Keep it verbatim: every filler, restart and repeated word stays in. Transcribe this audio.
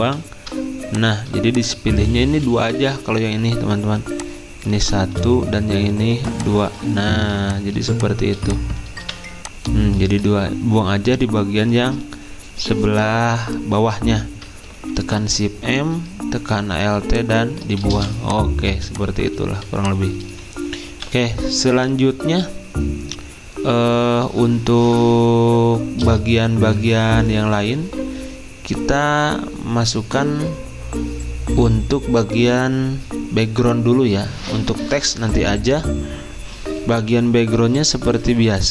Bang. Nah, jadi dipilihnya ini dua aja kalau yang ini teman-teman. Ini satu dan yang ini dua. Nah, jadi seperti itu. Hmm, jadi dua, buang aja di bagian yang sebelah bawahnya. Tekan Shift M, tekan Alt dan dibuang. Oke, seperti itulah kurang lebih. Oke, selanjutnya uh, untuk bagian-bagian yang lain kita masukkan untuk bagian background dulu ya. Untuk teks nanti aja. Bagian backgroundnya seperti biasa